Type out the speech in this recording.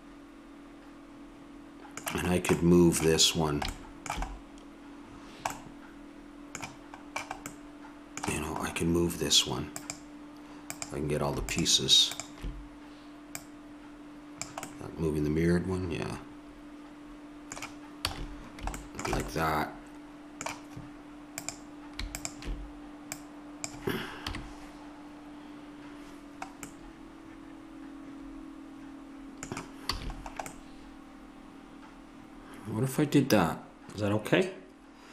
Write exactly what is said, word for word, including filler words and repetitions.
And I could move this one. You know, I can move this one. I can get all the pieces. Moving the mirrored one, yeah. Like that. What if I did that? Is that okay?